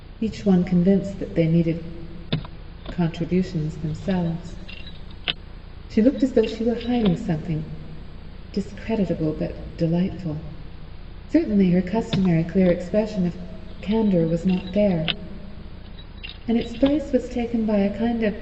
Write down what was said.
each one convinced that they needed contributions themselves. She looked as though she were hiding something, discreditable but delightful. Certainly her customary clear expression of candor was not there, and its place was taken by a kind of